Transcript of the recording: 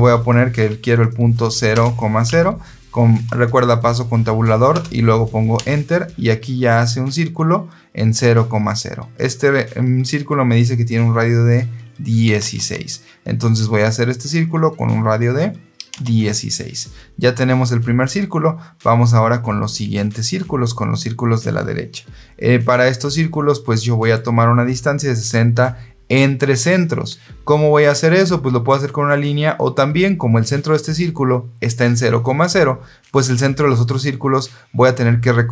Voy a poner que quiero el punto 0,0. Recuerda, paso con tabulador y luego pongo Enter y aquí ya hace un círculo en 0,0. Este círculo me dice que tiene un radio de 16. Entonces voy a hacer este círculo con un radio de 16. Ya tenemos el primer círculo. Vamos ahora con los siguientes círculos, con los círculos de la derecha. Para estos círculos pues yo voy a tomar una distancia de 60 entre centros. ¿Cómo voy a hacer eso? Pues lo puedo hacer con una línea, o también como el centro de este círculo está en 0,0, pues el centro de los otros círculos voy a tener que recorrer